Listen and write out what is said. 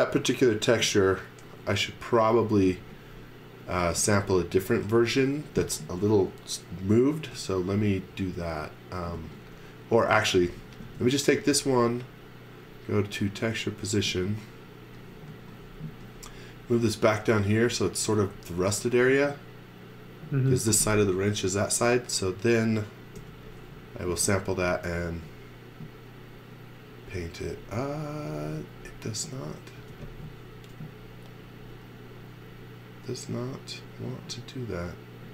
That particular texture, I should probably sample a different version that's a little moved, so let me do that. Or actually, let me just take this one, go to texture position, move this back down here so it's sort of the rusted area. Because this side of the wrench is that side, so then I will sample that and paint it. It does not want to do that.